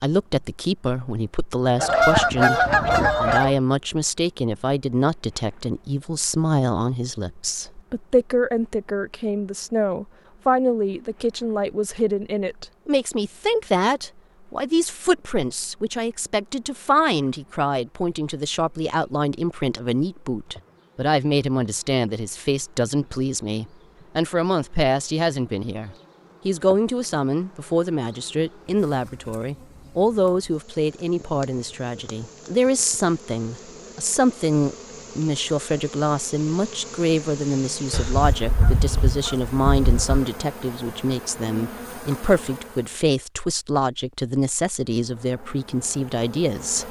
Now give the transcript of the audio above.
I looked at the keeper when he put the last question, and I am much mistaken if I did not detect an evil smile on his lips. But thicker and thicker came the snow. Finally, the kitchen light was hidden in it. Makes me think that. Why, these footprints, which I expected to find, he cried, pointing to the sharply outlined imprint of a neat boot. But I've made him understand that his face doesn't please me. And for a month past, he hasn't been here. He's going to summon, before the magistrate, in the laboratory, all those who have played any part in this tragedy. There is something, Monsieur Frederick Larsen, much graver than the misuse of logic, the disposition of mind in some detectives which makes them, in perfect good faith, twist logic to the necessities of their preconceived ideas.